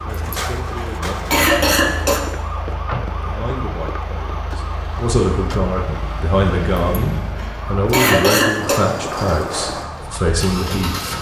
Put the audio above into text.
Behind the white poles was a little garden behind the garden, and a thatched house facing the heath.